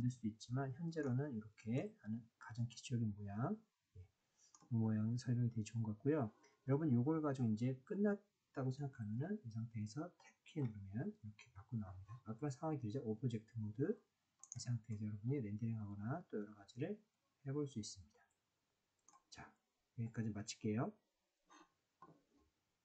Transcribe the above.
만들 수 있지만 현재로는 이렇게 하는 가장 기초적인 모양, 이 모양 설명이 되게 좋은 것 같고요. 여러분 요걸 가지고 이제 끝났다고 생각하면은 이 상태에서 탭키 누르면 이렇게 바꿔 나옵니다. 아까 상황이 되죠. 오브젝트 모드. 이 상태에서 여러분이 렌더링 하거나 또 여러 가지를 해볼 수 있습니다. 자, 여기까지 마칠게요.